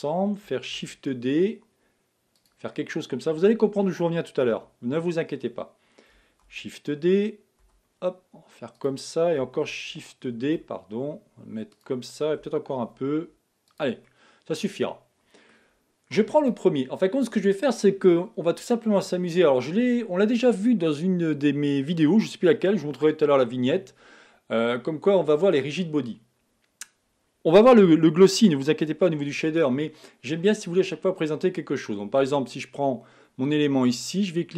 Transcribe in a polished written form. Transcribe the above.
ensemble, faire Shift D, faire quelque chose comme ça. Vous allez comprendre où je reviens tout à l'heure. Ne vous inquiétez pas. Shift D, hop, on va faire comme ça, et encore Shift D, pardon. On va mettre comme ça, et peut-être encore un peu. Allez, ça suffira. Je prends le premier. En fait, ce que je vais faire, c'est qu'on va tout simplement s'amuser. Alors, on l'a déjà vu dans une de mes vidéos, je ne sais plus laquelle, je vous montrerai tout à l'heure la vignette. Comme quoi, on va voir les rigid body. On va voir le glossy, ne vous inquiétez pas au niveau du shader, mais j'aime bien, si vous voulez, à chaque fois présenter quelque chose. Donc, par exemple, si je prends mon élément ici, je vais cliquer